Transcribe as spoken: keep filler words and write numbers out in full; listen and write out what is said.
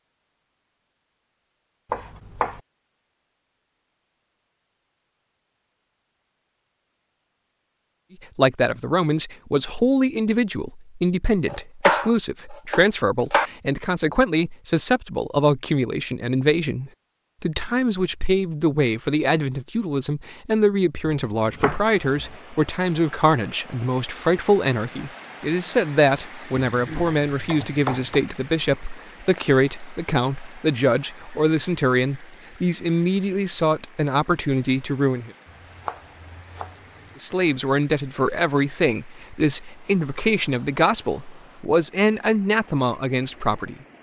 like that of the Romans, was wholly individual, independent, exclusive, transferable, and consequently susceptible of accumulation and invasion. The times which paved the way for the advent of feudalism and the reappearance of large proprietors were times of carnage and the most frightful anarchy. It is said that, whenever a poor man refused to give his estate to the bishop, the curate, the count, the judge, or the centurion, these immediately sought an opportunity to ruin him. The slaves were indebted for everything. This invocation of the gospel was an anathema against property.